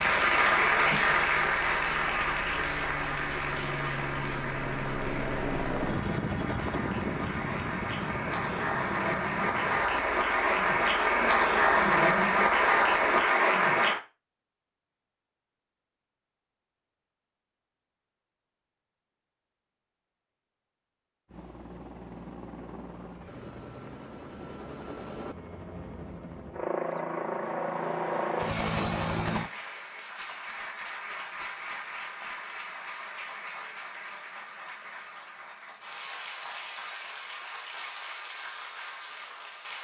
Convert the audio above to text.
(no speech)